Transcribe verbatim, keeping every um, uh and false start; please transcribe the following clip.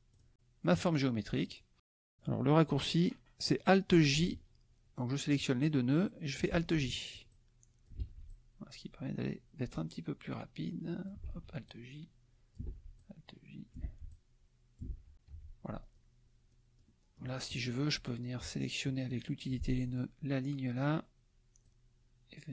ma forme géométrique. Alors le raccourci, c'est Alt J. Donc je sélectionne les deux nœuds et je fais Alt J. Ce qui permet d'aller d'être un petit peu plus rapide. Hop, Alt J. Alt J. Voilà. Là, si je veux, je peux venir sélectionner avec l'utilité les nœuds la ligne là.